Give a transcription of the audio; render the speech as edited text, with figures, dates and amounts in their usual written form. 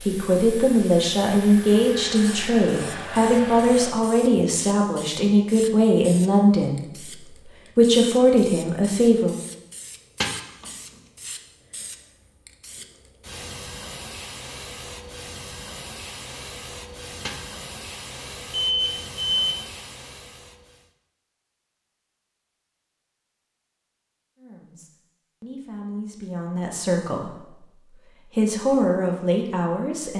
He quitted the militia and engaged in trade, having brothers already established in a good way in London, which afforded him a favour. Many families beyond that circle. His horror of late hours